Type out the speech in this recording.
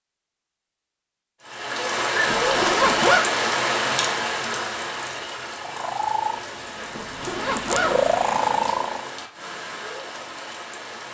(no speech)